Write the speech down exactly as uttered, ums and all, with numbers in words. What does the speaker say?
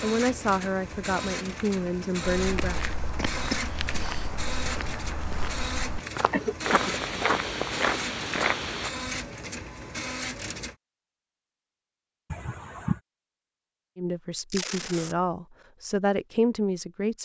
And when I saw her, I forgot my aching limbs and burning breath. Of her speaking to me at all, so that it came to me as a great